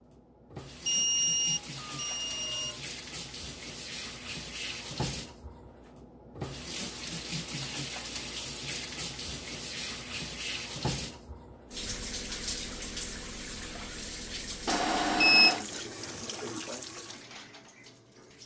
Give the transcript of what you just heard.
(no speech)